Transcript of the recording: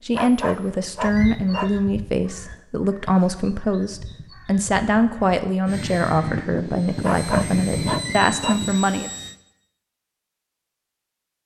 She entered with a stern and gloomy face that looked almost composed, and sat down quietly on the chair offered her by Nikolai Parfenovitch. To ask him for money.